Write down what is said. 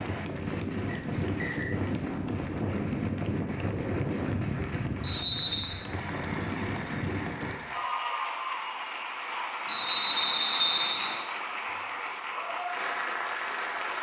(no speech)